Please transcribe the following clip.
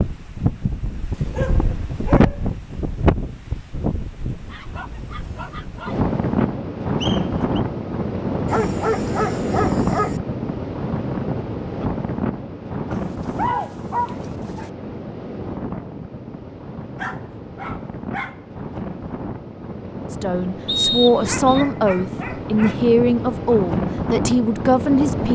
Stone swore a solemn oath in the hearing of all that he would govern his people